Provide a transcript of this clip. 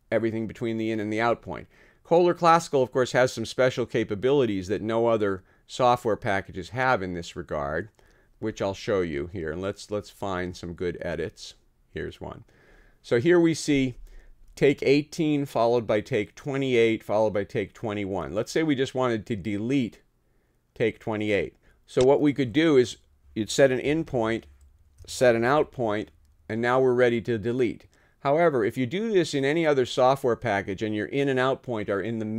everything between the in and the out point. Kohler Classical, of course, has some special capabilities that no other software packages have in this regard, which I'll show you here. And let's find some good edits. Here's one. So here we see take 18 followed by take 28 followed by take 21. Let's say we just wanted to delete take 28. So what we could do is you'd set an in point, set an out point, and now we're ready to delete. However, if you do this in any other software package and your in and out point are in the